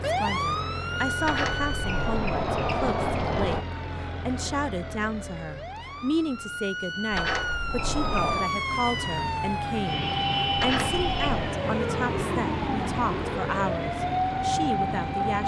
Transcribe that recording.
splendid. I saw her passing homewards close to the lake, and shouted down to her, meaning to say good night, but she thought that I had called her and came. And sitting out on the top step, we talked for hours, she without the